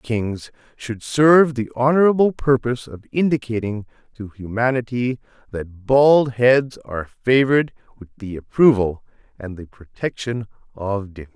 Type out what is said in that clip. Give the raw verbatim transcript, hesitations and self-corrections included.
kings should serve the honorable purpose of indicating to humanity that bald heads are favored with the approval and the protection of divinity.